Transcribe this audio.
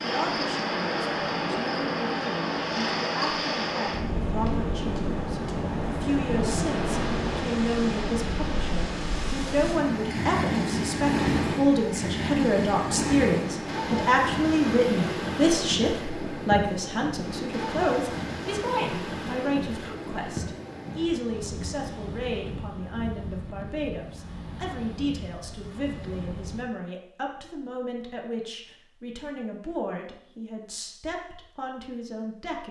Robert Chittimus, a few years since, became known as his publisher, who no one would ever have suspected of holding such heterodox theories, had actually written, "This ship, like this handsome suit of clothes, is mine by right of conquest. Easily successful raid upon the island of Barbados." Every detail stood vividly in his memory, up to the moment at which, returning aboard, he had stepped onto his own deck